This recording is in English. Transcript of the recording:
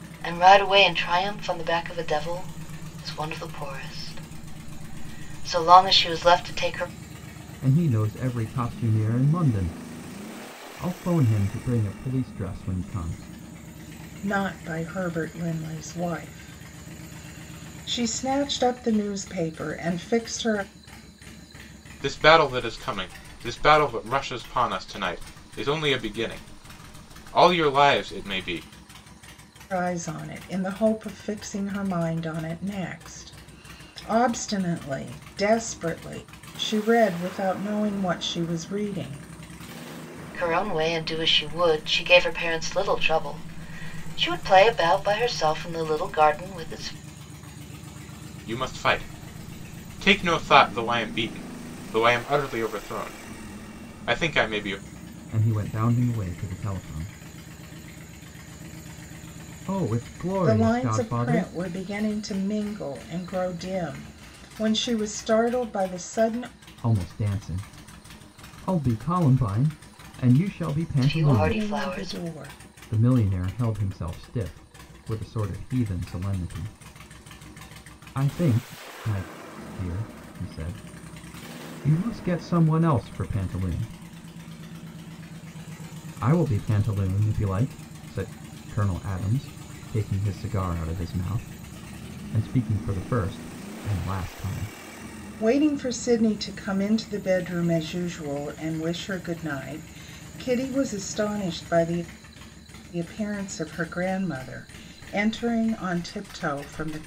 and ride away in triumph on the back of a devil is one of the poorest. So long as she was left to take her... And he knows every costumier in London. I'll phone him to bring a police dress when he comes. Not by Herbert Linley's wife. She snatched up the newspaper and fixed her... This battle that is coming, this battle that rushes upon us tonight, is only a beginning. All your lives, it may be. Eyes on it, in the hope of fixing her mind on it next. Obstinately, desperately, she read without knowing what she was reading. Her own way, and do as she would, she gave her parents little trouble. She would play about by herself in the little garden with its... You must fight. Take no thought though I am beaten, though I am utterly overthrown. I think I may be... And he went bounding away to the telephone. Oh, it's glorious, the lines Godfather. Of print were beginning to mingle and grow dim, when she was startled by the sudden... Almost dancing. I'll be Columbine, and you shall be Pantaloon. Hardy flowers. The millionaire held himself stiff, with a sort of heathen solemnity. I think, my dear, he said, you must get someone else for Pantaloon. I will be Pantaloon, if you like, said Colonel Adams, taking his cigar out of his mouth, and speaking for the first and last time. Waiting for Sidney to come into the bedroom as usual and wish her good night, Kitty was astonished by the appearance of her grandmother, entering on tiptoe from the